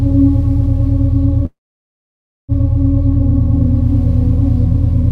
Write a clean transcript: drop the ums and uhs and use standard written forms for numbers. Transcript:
(no speech)